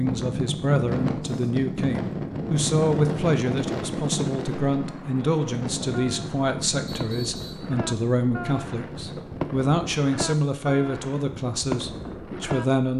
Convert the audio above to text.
of his brethren to the new king, who saw with pleasure that it was possible to grant indulgence to these quiet sectaries and to the Roman Catholics, without showing similar favour to other classes which were then